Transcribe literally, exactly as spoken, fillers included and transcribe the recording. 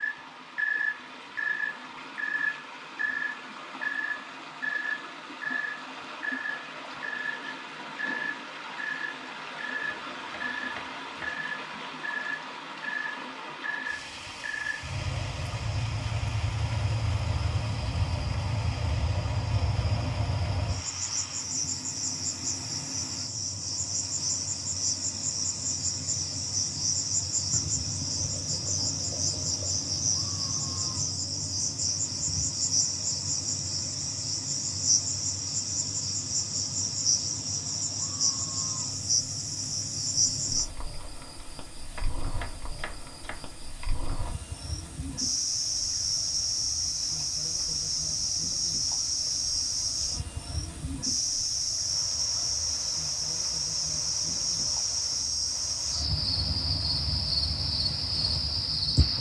(no speech)